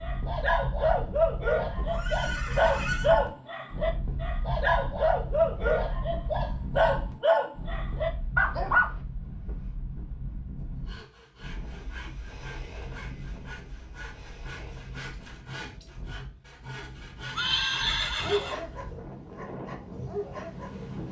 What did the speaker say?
(no speech)